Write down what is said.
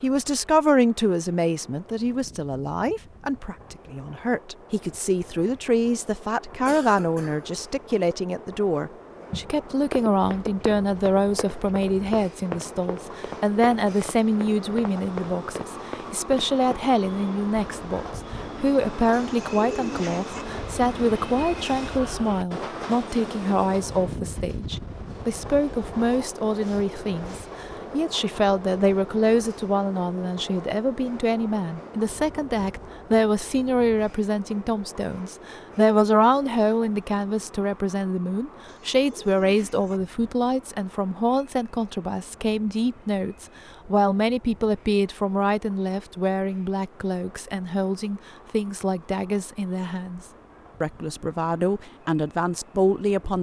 He was discovering to his amazement that he was still alive and practically unhurt. He could see through the trees the fat caravan owner gesticulating at the door. She kept looking around, in turn at the rows of pomaded heads in the stalls, and then at the semi-nude women in the boxes, especially at Helen in the next box, who, apparently quite unclothed, sat with a quiet, tranquil smile, not taking her eyes off the stage. They spoke of most ordinary things, yet she felt that they were closer to one another than she had ever been to any man. In the second act, there was scenery representing tombstones. There was a round hole in the canvas to represent the moon, shades were raised over the footlights, and from horns and contrabass came deep notes, while many people appeared from right and left wearing black cloaks and holding things like daggers in their hands. Reckless bravado and advanced boldly upon